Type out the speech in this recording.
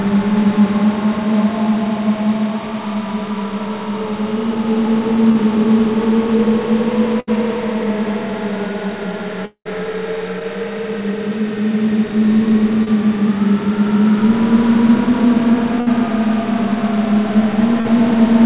(no speech)